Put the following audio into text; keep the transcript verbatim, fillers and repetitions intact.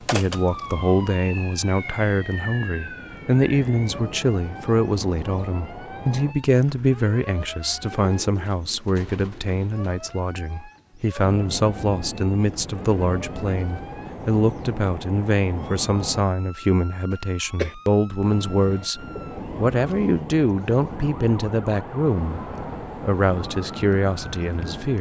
He had walked the whole day and was now tired and hungry, and the evenings were chilly, for it was late autumn, and he began to be very anxious to find some house where he could obtain a night's lodging. He found himself lost in the midst of the large plain, and looked about in vain for some sign of human habitation. The old woman's words, "Whatever you do, don't peep into the back room," aroused his curiosity and his fear.